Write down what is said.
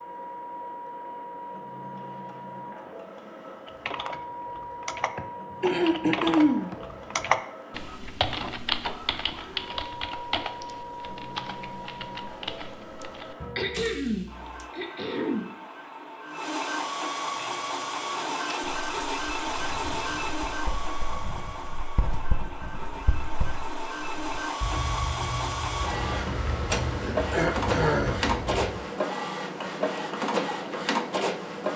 (no speech)